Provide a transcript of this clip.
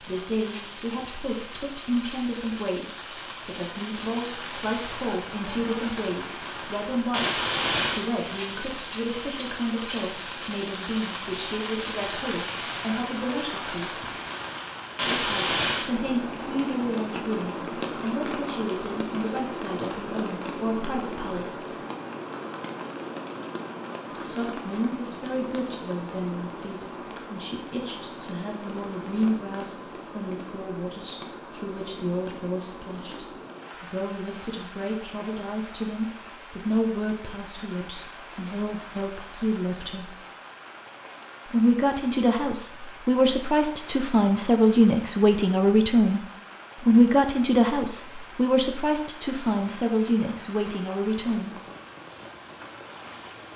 This day we had cook cooked in 10 different ways, such as meatballs sliced cold in 2 different ways, red and white, the red being cooked with a special kind of sauce made of beans which gives it the red color and has a delicious taste. This house contained 3 very large rooms and was situated on the right side of your own or private palace. The soft wind was very good to those dangling feet, and she itched to have them on the green grass and the cool waters through which the old horse splashed. The girl lifted her great troubled eyes to him, but no word passed her lips, and all hope soon left her. When we got into the house, we were surprised to find several eunuchs waiting our return.